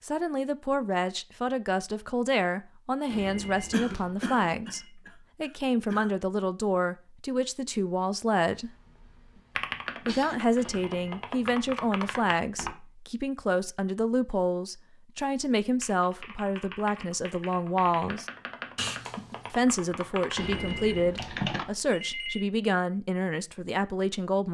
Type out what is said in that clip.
Suddenly the poor wretch felt a gust of cold air on the hands resting upon the flags. It came from under the little door to which the 2 walls led. Without hesitating, he ventured on the flags, keeping close under the loopholes, trying to make himself part of the blackness of the long walls. Fences of the fort should be completed. A search should be begun in earnest for the Appalachian gold mine.